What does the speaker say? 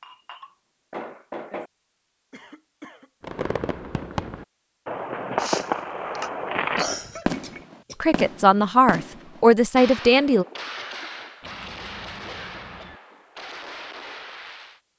Crickets on the hearth, or the sight of dandelions